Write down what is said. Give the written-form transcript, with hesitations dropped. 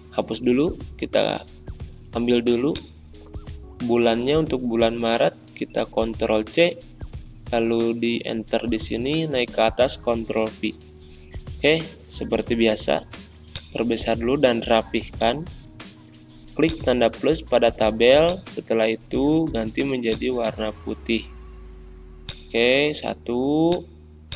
hapus dulu, kita ambil dulu bulannya. Untuk bulan Maret kita Ctrl C, lalu di enter di sini, naik ke atas Ctrl V. Oke, seperti biasa, perbesar dulu dan rapihkan. Klik tanda plus pada tabel, setelah itu ganti menjadi warna putih. Oke, 1,